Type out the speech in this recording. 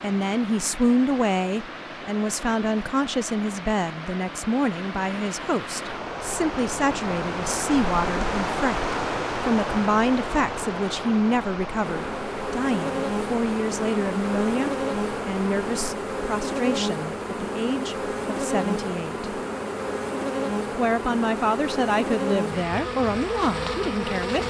and then he swooned away and was found unconscious in his bed the next morning by his host, simply saturated with seawater and frantic, from the combined effects of which he never recovered, dying 4 years later of pneumonia and nervous prostration at the age of 78. Whereupon my father said I could live there or on the lawn. He didn't care which.